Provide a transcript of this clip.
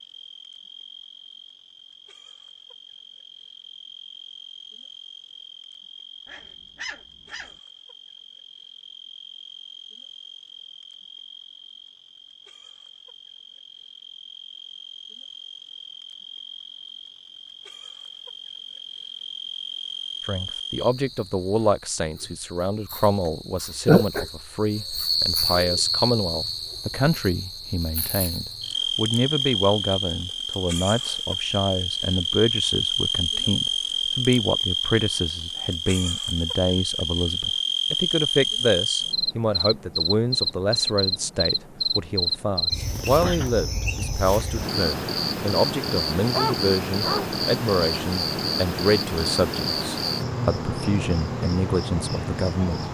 Strength. The object of the warlike saints who surrounded Cromwell was the settlement of a free and pious commonwealth. The country, he maintained, would never be well governed till the knights of shires and the burgesses were content to be what their predecessors had been in the days of Elizabeth. If he could effect this, he might hope that the wounds of the lacerated state would heal fast. While he lived, his power stood firm, an object of mingled aversion, admiration, and dread to his subjects, but profusion and negligence of the government